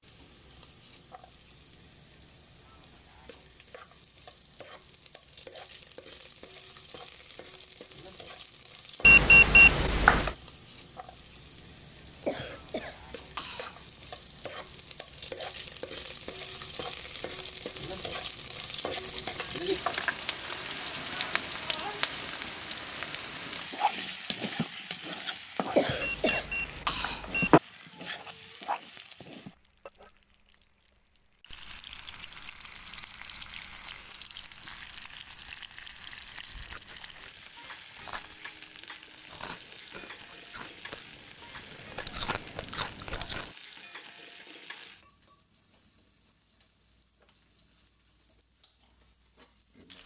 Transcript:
(no speech)